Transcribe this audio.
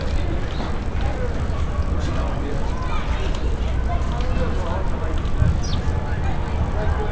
(no speech)